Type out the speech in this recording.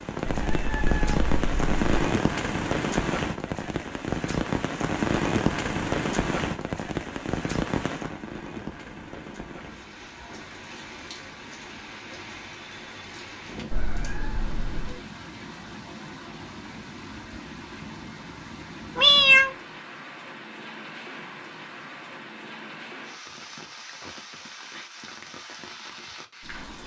(no speech)